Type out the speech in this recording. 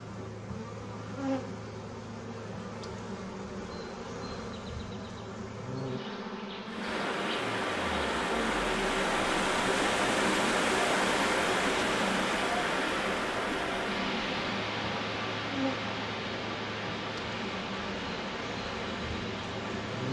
(no speech)